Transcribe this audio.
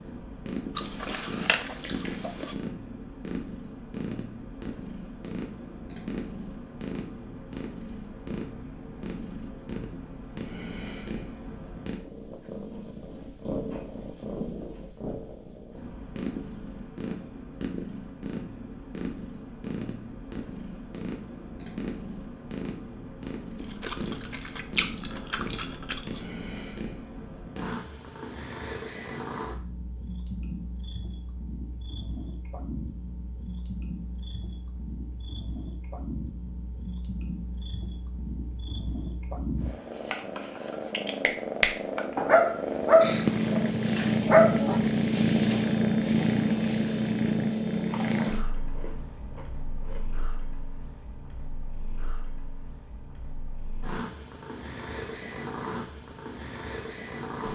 (no speech)